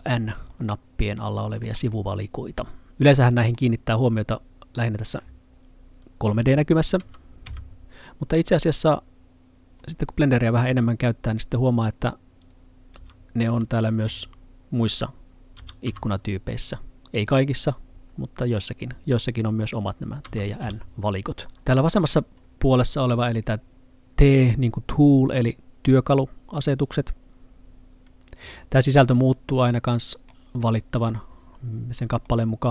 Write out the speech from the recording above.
N-nappien alla olevia sivuvalikoita. Yleensähän näihin kiinnittää huomiota lähinnä tässä 3D-näkymässä, mutta itse asiassa sitten kun Blenderia vähän enemmän käyttää, niin sitten huomaa, että ne on täällä myös muissa ikkunatyypeissä. Ei kaikissa, mutta joissakin on myös omat nämä T- ja N-valikot. Täällä vasemmassa puolessa oleva, eli tämä T niin kuin tool, eli työkaluasetukset. Tämä sisältö muuttuu aina kans valittavan sen kappaleen mukaan.